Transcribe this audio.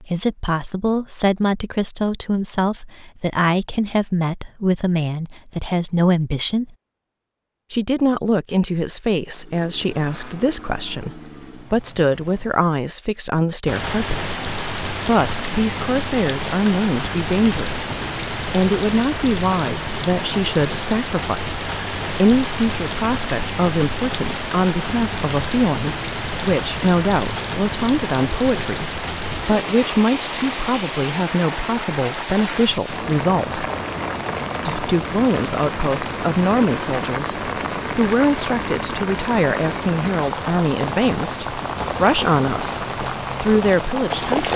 "Is it possible," said Monte Cristo to himself, "that I can have met with a man that has no ambition?" She did not look into his face as she asked this question, but stood with her eyes fixed on the stair carpet. But these corsairs are known to be dangerous, and it would not be wise that she should sacrifice any future prospect of importance on behalf of a feeling which, no doubt, was founded on poetry, but which might too probably have no possible beneficial result. Duke William's outposts of Norman soldiers, who were instructed to retire as King Harold's army advanced, rush on us through their pillaged country